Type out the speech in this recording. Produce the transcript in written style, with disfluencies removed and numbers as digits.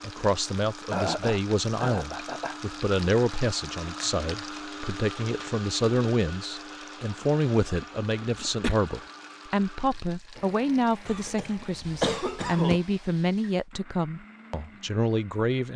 Across the mouth of this bay was an island, with but a narrow passage on each side, protecting it from the southern winds, and forming with it a magnificent harbor. And Papa, away now for the second Christmas, and maybe for many yet to come. Generally grave